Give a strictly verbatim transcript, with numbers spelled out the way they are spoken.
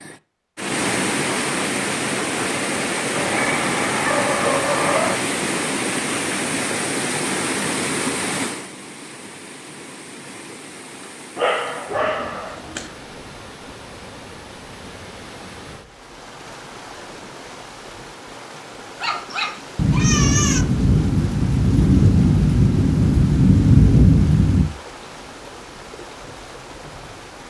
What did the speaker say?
(no speech)